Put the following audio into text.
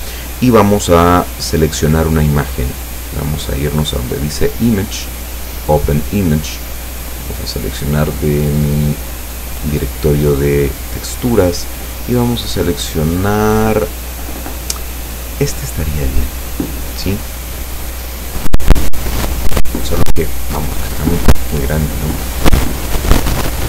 y vamos a seleccionar una imagen. Vamos a irnos a donde dice Image, Open Image. Vamos a seleccionar de mi directorio de texturas y vamos a seleccionar este. Estaría bien, ¿sí? Solo que vamos, está muy grande, ¿no?